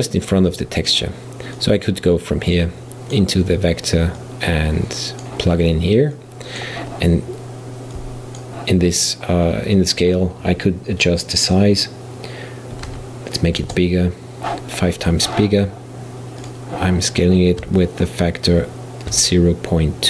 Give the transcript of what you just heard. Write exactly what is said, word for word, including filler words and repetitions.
just in front of the texture. So I could go from here into the vector and plug it in here, and in this uh, in the scale I could adjust the size. Let's make it bigger, five times bigger. I'm scaling it with the factor zero point